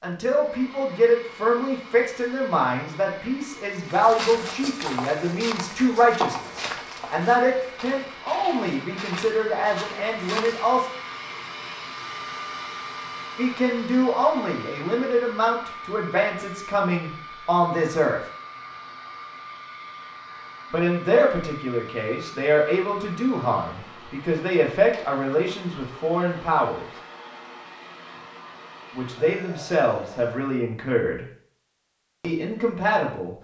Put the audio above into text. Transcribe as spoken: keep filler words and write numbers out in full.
until people get it firmly fixed in their minds that peace is valuable chiefly as a means to righteousness, and that it can only be considered as an end when it also it can do only a limited amount to advance its coming on this earth. But in their particular case, they are able to do harm, because they affect our relations with foreign powers, which they themselves have really incurred. Be incompatible